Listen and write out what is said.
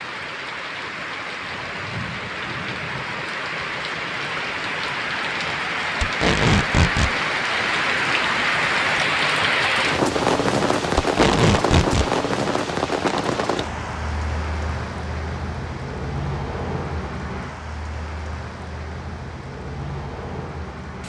(no speech)